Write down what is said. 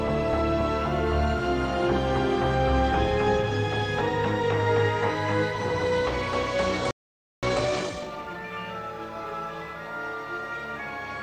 (no speech)